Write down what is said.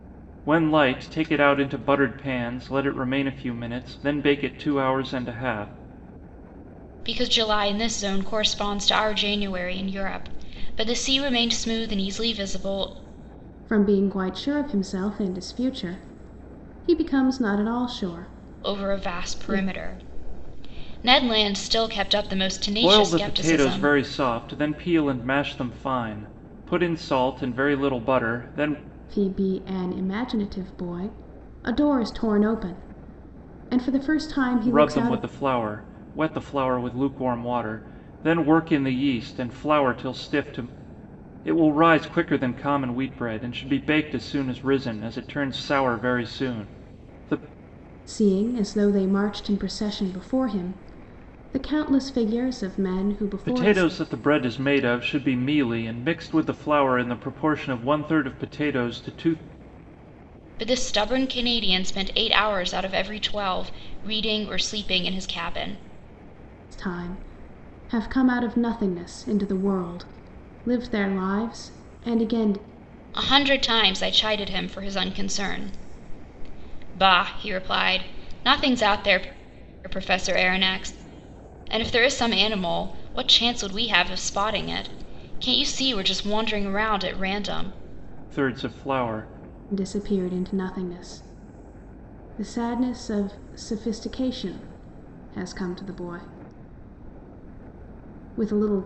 When light, take it out into buttered pans, let it remain a few minutes, then bake it 2 hours and a half. Because July in this zone corresponds to our January in Europe. But the sea remained smooth and easily visible. From being quite sure of himself and his future, he becomes not at all sure. Over a vast perimeter. Ned Land still kept up the most tenacious skepticism. Boil the potatoes very soft, then peel and mash them fine. Put in salt and very little butter, then... If he be an imaginative boy, a door is torn open, and for the first time he rub them with the flour. Wet the flour with lukewarm water, then work in the yeast and flour till stiff to... It will rise quicker than common wheat bread, and should be baked as soon as risen, as it turns sour very soon. Seeing, as though they marched in procession before him, the countless figures of men who before... Potatoes that the bread is made of should be mealy and mixed with the flour in the proportion of 1/3 of potatoes to 2... But this stubborn Canadian spent 8 hours out of every 12 reading or sleeping in his cabin. Time have come out of nothingness into the world, lived their lives, and again... 100 times I chided him for his unconcern. Bah, he replied. Nothing's out there, Professor Aronnax. And if there is some animal, what chance would we have of spotting it? Can't you see we're just wandering around at random? 1/3 of flour. Disappeared into nothingness. The sadness of sophistication has come to the boy. With a little